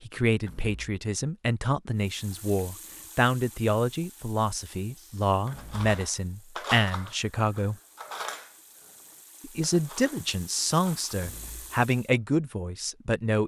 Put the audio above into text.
He created patriotism and taught the nation's war, founded theology, philosophy, law, medicine, and Chicago. He is a diligent songster, having a good voice but no